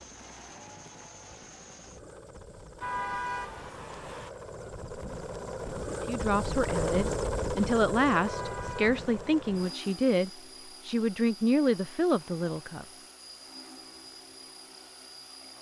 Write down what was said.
A few drops were added, until at last, scarcely thinking what she did, she would drink nearly the fill of the little cup.